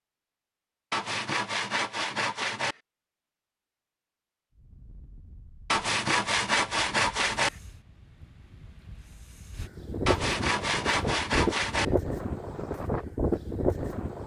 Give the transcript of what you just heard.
(no speech)